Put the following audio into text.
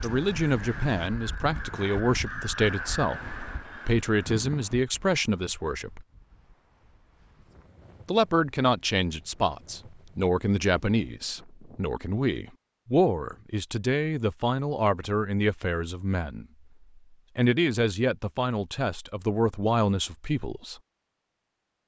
The religion of Japan is practically a worship of the state itself. Patriotism is the expression of this worship. The leopard cannot change its spots, nor can the Japanese, nor can we. War is today the final arbiter in the affairs of men, and it is as yet the final test of the worthwhileness of peoples.